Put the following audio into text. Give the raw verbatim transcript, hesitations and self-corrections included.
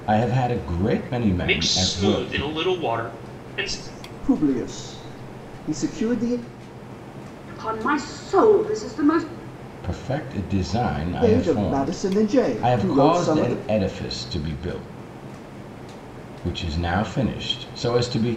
I have had a great many men Mix as smooth well. in a little water. And Publius. He secured the... Upon my soul, this is the most... perfected design I have formed. Madison and Jay, I have caused an edifice to be built, which is now finished, so as to be